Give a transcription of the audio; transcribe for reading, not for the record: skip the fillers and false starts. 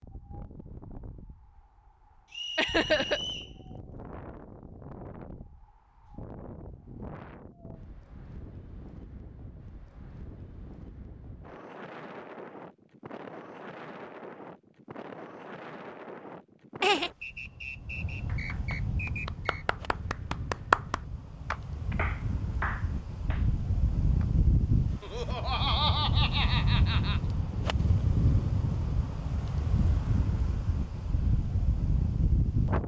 (no speech)